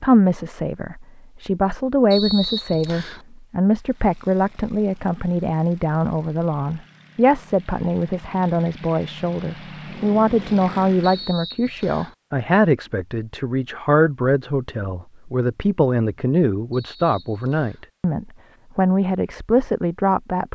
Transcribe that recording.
Come, Mrs. Savor." She bustled away with Mrs. Savor, and Mr. Peck reluctantly accompanied Annie down over the lawn. "Yes," said Putney, with his hand on his boy's shoulder. "We wanted to know how you liked the Mercutio." I had expected to reach Hardbread's Hotel, where the people in the canoe would stop overnight. When we had explicitly dropped that